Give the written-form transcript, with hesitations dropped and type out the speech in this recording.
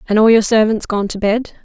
And all your servants gone to bed?